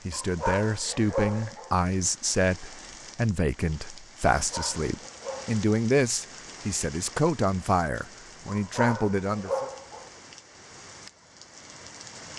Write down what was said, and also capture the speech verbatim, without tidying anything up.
He stood there, stooping, eyes set and vacant, fast asleep. In doing this, he set his coat on fire when he trampled it underfoot.